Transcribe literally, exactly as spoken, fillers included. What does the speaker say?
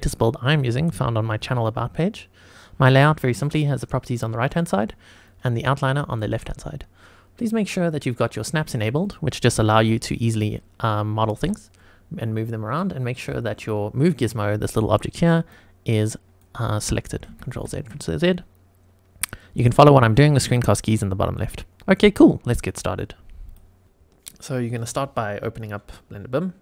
latest build I'm using, found on my channel about page. My layout very simply has the properties on the right hand side and the outliner on the left hand side. Please make sure that you've got your snaps enabled, which just allow you to easily um, model things and move them around, and make sure that your move gizmo, this little object here, is uh, selected. Control Z, Control Z. You can follow what I'm doing with screencast keys in the bottom left. Okay, cool. Let's get started. So you're going to start by opening up Blender B I M.